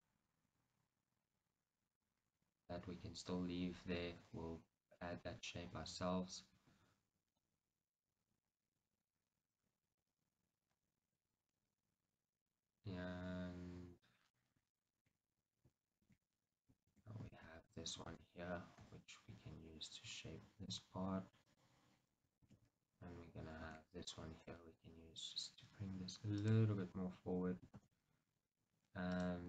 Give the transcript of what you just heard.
that we can still leave there. We'll add that shape ourselves. And now we have this one here, which we can use to shape this part. And we're gonna have this one here we can use just to bring this a little bit more forward. And